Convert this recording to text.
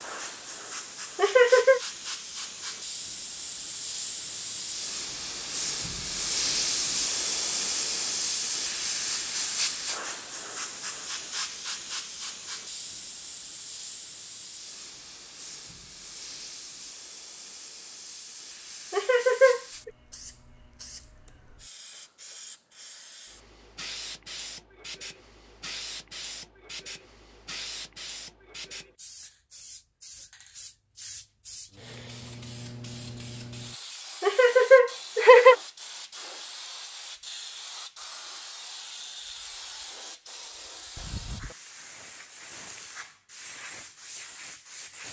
(no speech)